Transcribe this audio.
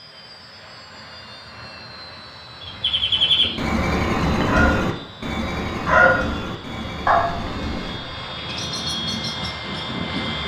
(no speech)